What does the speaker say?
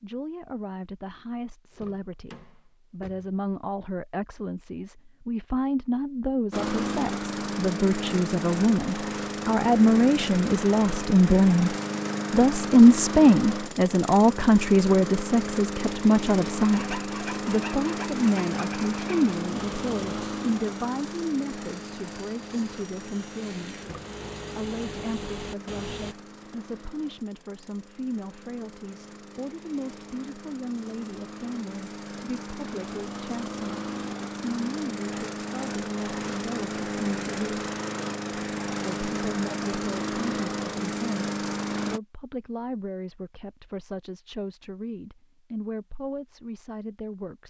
Julia arrived at the highest celebrity, but as among all her excellencies we find not those of her sex, the virtues of a woman, our admiration is lost in blame. Thus in Spain, as in all countries where the sex is kept much out of sight, the thoughts of men are continually employed in devising methods to break into their concealment. A late empress of Russia, as a punishment for some female frailties, ordered the most beautiful young lady of family to be publicly chastised in a manner which was hardly less delicate and severe. Though people met with their acquaintances and friends, though public libraries were kept for such as chose to read, and where poets recited their works